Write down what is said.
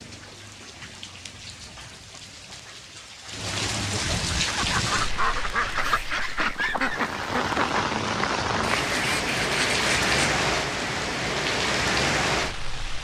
(no speech)